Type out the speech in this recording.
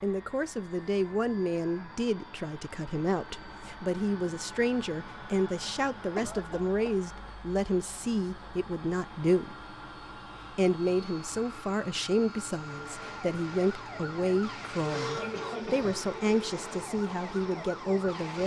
In the course of the day, one man did try to cut him out, but he was a stranger, and the shout the rest of them raised let him see it would not do, and made him so far ashamed besides that he went away crawling. They were so anxious to see how he would get over the